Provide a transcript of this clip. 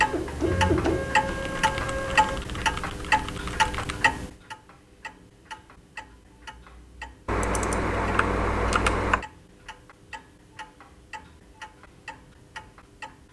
(no speech)